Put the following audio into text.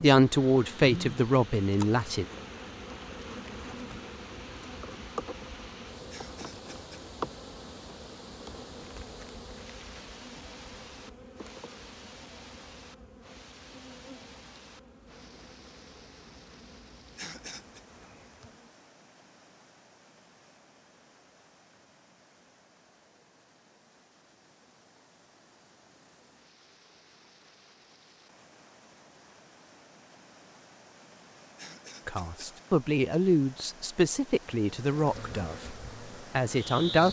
The Untoward Fate of the Robin in Latin. Cast probably alludes specifically to the rock dove, as it undoubtedly